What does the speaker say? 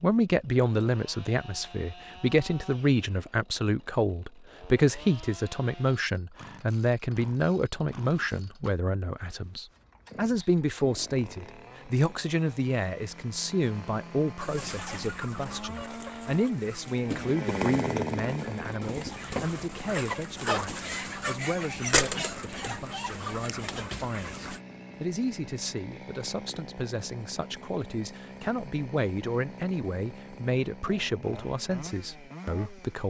When we get beyond the limits of the atmosphere, we get into the region of absolute cold, because heat is atomic motion, and there can be no atomic motion where there are no atoms. As has been before stated, the oxygen of the air is consumed by all processes of combustion, and in this we include the breathing of men and animals and the decay of vegetable atoms, as well as the more active combustion arising from fires. It is easy to see that a substance possessing such qualities cannot be weighed or in any way made appreciable to our senses. So the cold